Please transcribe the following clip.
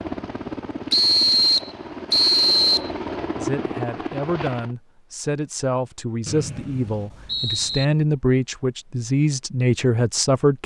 as it had ever done, set itself to resist the evil and to stand in the breach which diseased nature had suffered